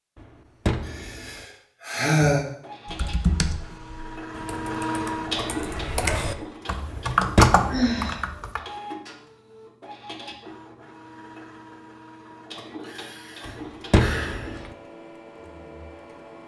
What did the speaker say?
(no speech)